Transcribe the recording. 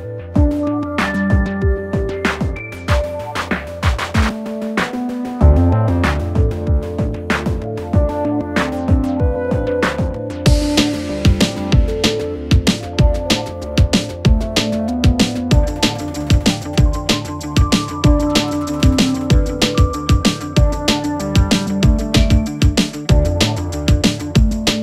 (no speech)